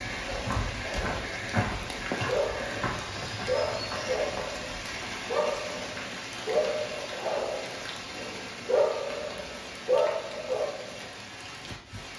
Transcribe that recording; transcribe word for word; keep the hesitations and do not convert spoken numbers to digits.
(no speech)